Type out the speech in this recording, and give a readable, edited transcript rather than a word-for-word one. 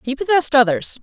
He possessed others.